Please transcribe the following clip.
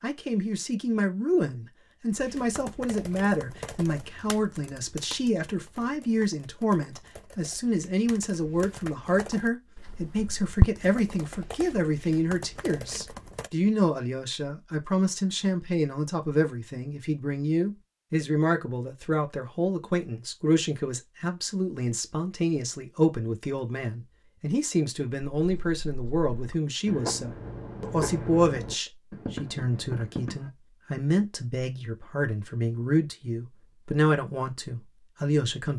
I came here seeking my ruin, and said to myself, what does it matter in my cowardliness? But she, after 5 years in torment, as soon as anyone says a word from the heart to her, it makes her forget everything, forgive everything in her tears. Do you know, Alyosha, I promised him champagne on the top of everything if he'd bring you? It is remarkable that throughout their whole acquaintance, Grushenka was absolutely and spontaneously open with the old man, and he seems to have been the only person in the world with whom she was so. Osipovich, she turned to Rakitin, I meant to beg your pardon for being rude to you, but now I don't want to. Alyosha, come